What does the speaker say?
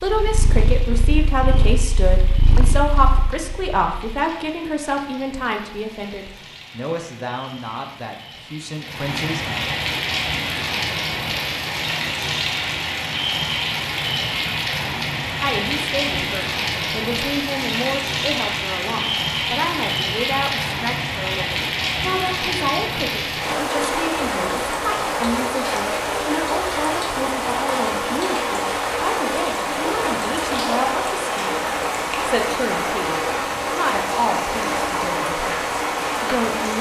Little Miss Cricket perceived how the case stood, and so hopped briskly off without giving herself even time to be offended. Knowest thou not that puissant princes I had used David first, and between him and Morse, they helped her along, but I had to wait out and scratch for a living. Now that Keziah Cricket was just leaving her quite a musician, and her old father played the violin beautifully. By the way, you are engaged to our orchestra, said Turner Katie, not at all pleased to hear the prince. Don't you